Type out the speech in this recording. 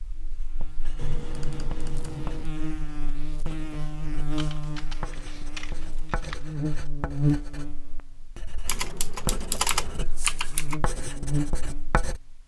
(no speech)